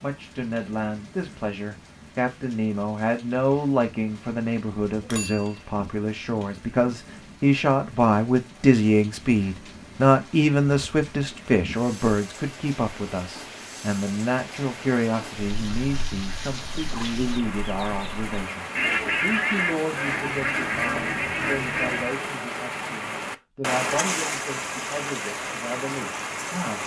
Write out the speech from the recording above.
Much to Ned Land's displeasure, Captain Nemo had no liking for the neighborhood of Brazil's populous shores because he shot by with dizzying speed. Not even the swiftest fish or birds could keep up with us, and the natural curiosity needs be completely eluded our observation. We two lords were suggested during the foundation of the Did our body because of this, I believe.